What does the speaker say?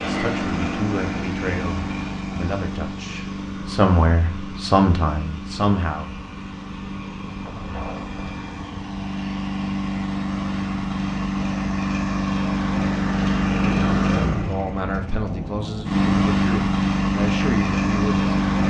This touch would be too like a betrayal. Another touch. Somewhere, sometime, somehow. All manner of penalty clauses if you didn't get through. I assure you that you would.